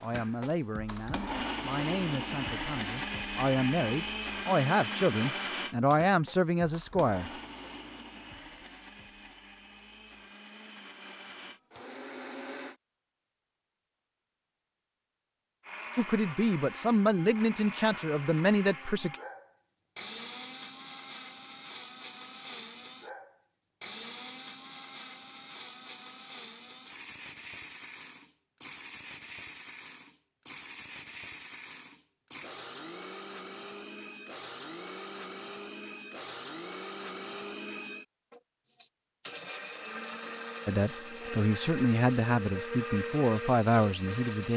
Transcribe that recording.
I am a labouring man. My name is Sancho Panza. I am married. I have children. And I am serving as a squire. Who could it be but some malignant enchanter of the many that persecute? That, though he certainly had the habit of sleeping 4 or 5 hours in the heat of the day.